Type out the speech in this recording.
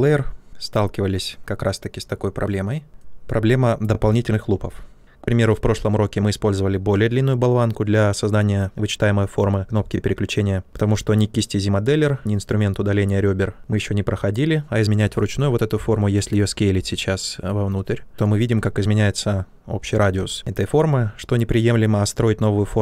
Layer сталкивались как раз-таки с такой проблемой. Проблема дополнительных лупов. К примеру, в прошлом уроке мы использовали более длинную болванку для создания вычитаемой формы кнопки переключения, потому что ни кисть EasyModeller, ни инструмент удаления ребер мы еще не проходили, а изменять вручную вот эту форму, если ее скейлить сейчас вовнутрь, то мы видим, как изменяется общий радиус этой формы, что неприемлемо, а строить новую форму